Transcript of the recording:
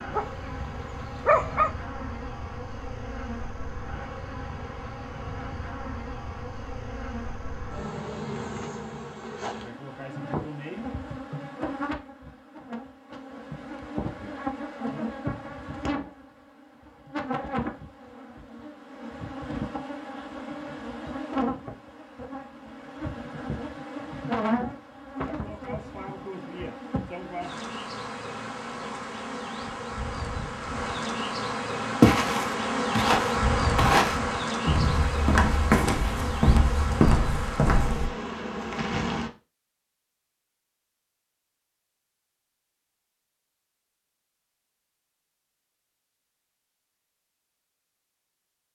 (no speech)